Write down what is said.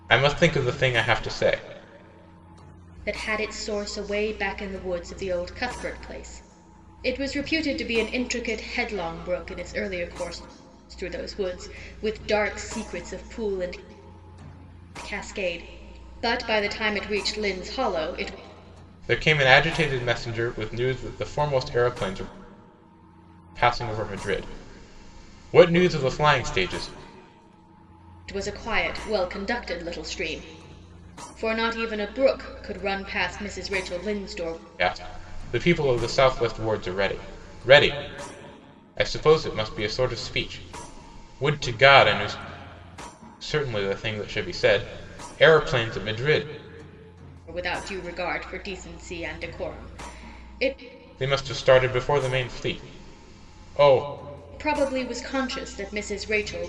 I must think of the thing I have to say. That had its source away back in the woods of the old Cuthbert place. It was reputed to be an intricate, headlong brook in its earlier course through those woods, with dark secrets of pool and cascade. But by the time it reached Lynn's Hollow, There came an agitated messenger with news that the foremost aeroplanes were passing over Madrid. What news of the flying stages? It was a quiet, well-conducted little stream. For not even a brook could run past Mrs. Rachel Lynn's door. Yes. The people of the southwest wards are ready. Ready! I suppose it must be a sort of speech. Would to God I knew certainly the thing that should be said. Aeroplanes at Madrid. Without due regard for decency and decorum. They must have started before the main fleet. Oh. Probably was conscious that Mrs. Rachel